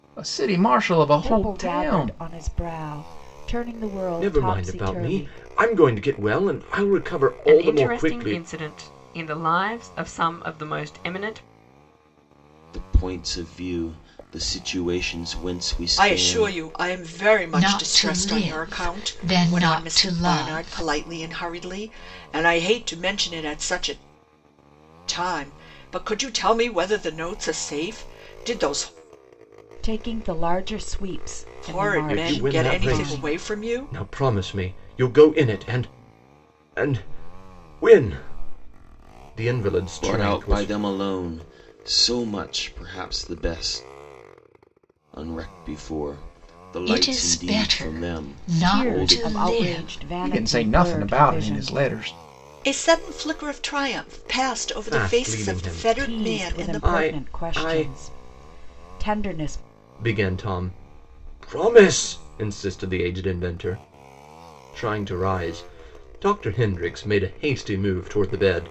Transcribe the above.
A city marshal of a whole town. On his brow, turning the world. Never mind about me. I'm going to get well, and I'll recover all the more quickly. An interesting incident in the lives of some of the most eminent. The points of view, the situations whence we stand. I assure you, I am very much distressed on your account, went on Mr. Barnard politely and hurriedly, and I hate to mention it at such a time, but could you tell me whether the notes are safe? Did those taking the larger sweeps horrid men get anything away from you? Now promise me you'll go in it and win. The invalid's brought out by them alone. So much, perhaps the best, unwrecked before. The lights indeed from them. Not to live. He didn't say nothing about it in his letters. A sudden flicker of triumph passed over the faces of the fettered man and the pertinent questions. Tenderness began Tom. Promise, insisted the aged inventor. Trying to rise, Dr. Hendricks made a hasty move toward the bed.